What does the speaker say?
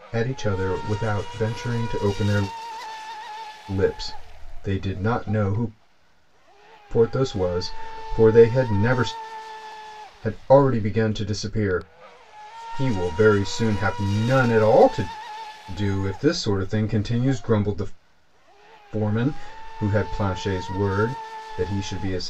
at each other without venturing to open their lips. They did not know who Porthos was, for they had already begun to disappear. "He will very soon have none at all to do if this sort of thing continues," grumbled the foreman, who had Planchet's word that he should be as